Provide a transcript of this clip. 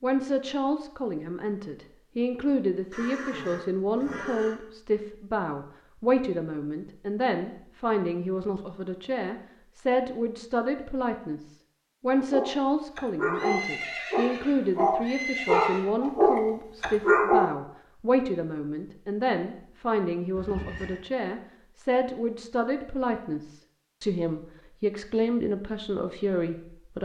When Sir Charles Collingham entered, he included the three officials in one cold, stiff bow, waited a moment, and then, finding he was not offered a chair, said with studied politeness: When Sir Charles Collingham entered, he included the three officials in one cold, stiff bow, waited a moment, and then, finding he was not offered a chair, said with studied politeness to him. He exclaimed in a passion of fury,